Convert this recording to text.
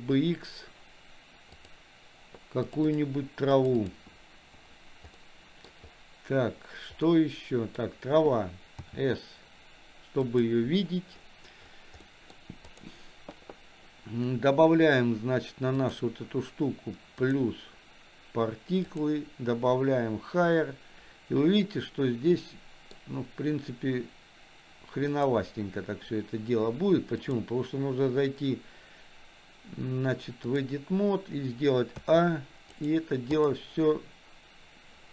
bx какую-нибудь траву. Так, что еще? Так, трава S, чтобы ее видеть. Добавляем, значит, на нашу вот эту штуку плюс партиклы, добавляем higher. И вы видите, что здесь, ну, в принципе, хреновастенько так все это дело будет. Почему? Потому что нужно зайти, значит, в Edit Mode и сделать A. И это дело все